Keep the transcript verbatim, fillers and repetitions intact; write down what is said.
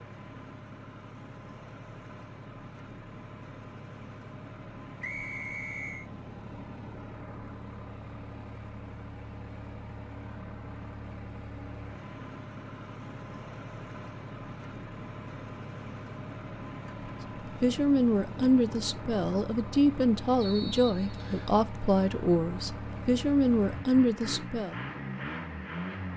Fishermen were under the spell of a deep and tolerant joy of oft-plied oars. Fishermen were under the spell